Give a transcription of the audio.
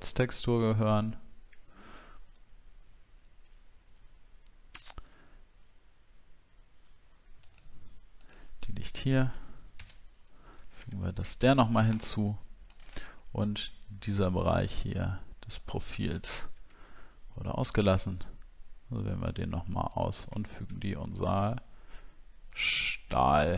Textur gehören. Die liegt hier. Fügen wir der nochmal hinzu. Und dieser Bereich hier des Profils wurde ausgelassen. Also wählen wir den nochmal aus und fügen die unser Stahl